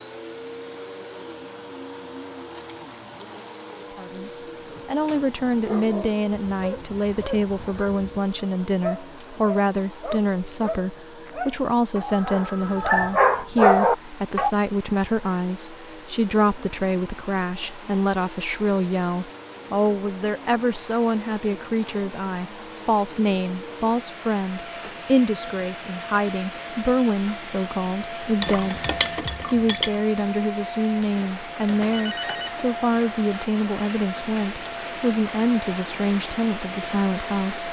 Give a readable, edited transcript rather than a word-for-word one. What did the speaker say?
and only returned at midday and at night to lay the table for Berwin's luncheon and dinner, or rather, dinner and supper, which were also sent in from the hotel. Here, at the sight which met her eyes, she dropped the tray with a crash, and let off a shrill yell. Oh, was there ever so unhappy a creature as I? False name, false friend, in disgrace and hiding. Berwin, so-called, was dead. He was buried under his assumed name, and there, so far as the obtainable evidence went, was an end to the strange tenant of the silent house.